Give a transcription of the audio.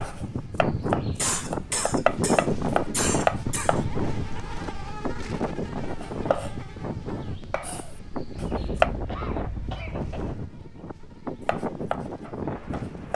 (no speech)